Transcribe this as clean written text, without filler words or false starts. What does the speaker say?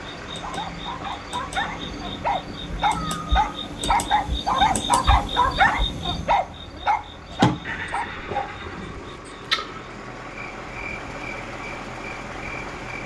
(no speech)